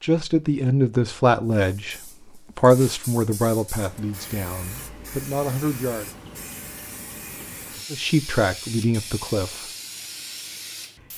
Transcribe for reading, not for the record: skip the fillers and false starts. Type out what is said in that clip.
Just at the end of this flat ledge, farthest from where the bridle path leads down, but not 100 yards, a sheep track leading up the cliff.